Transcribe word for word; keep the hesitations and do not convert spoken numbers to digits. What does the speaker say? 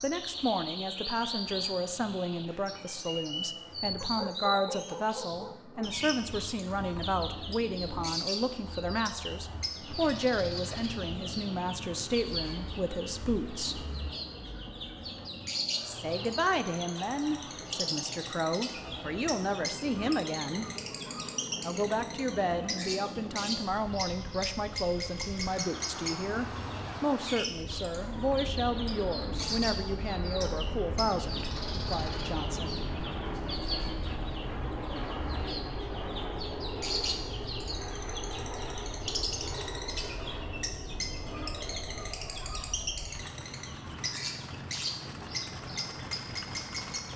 The next morning, as the passengers were assembling in the breakfast saloons, and upon the guards of the vessel, and the servants were seen running about, waiting upon or looking for their masters, poor Jerry was entering his new master's stateroom with his boots. "Say goodbye to him, then," said Mister Crow, "for you'll never see him again." "Now go back to your bed and be up in time tomorrow morning to brush my clothes and clean my boots, do you hear?" "Most certainly, sir. The boy shall be yours, whenever you hand me over a cool thousand," replied Johnson.